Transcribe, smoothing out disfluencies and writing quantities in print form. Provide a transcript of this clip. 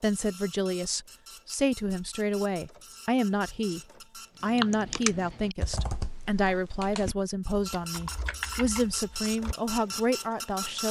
Then said Virgilius, Say to him straightway, I am not he. I am not he thou thinkest. And I replied as was imposed on me, Wisdom supreme, O how great art thou shown!